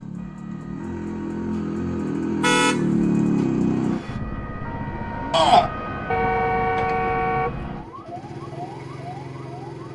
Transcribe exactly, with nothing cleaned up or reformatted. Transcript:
Oh!